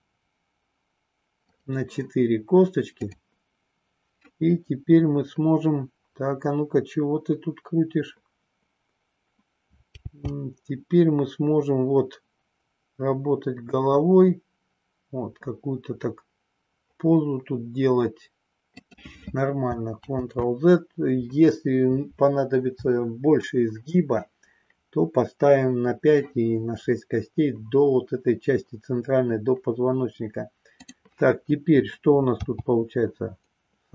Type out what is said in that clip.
на 4 косточки. И теперь мы сможем... Так, а ну-ка, чего ты тут крутишь? Теперь мы сможем вот работать головой. Вот какую-то так позу тут делать. Нормально. Ctrl-Z. Если понадобится больше изгиба, то поставим на 5 и на 6 костей до вот этой части центральной, до позвоночника. Так, теперь что у нас тут получается?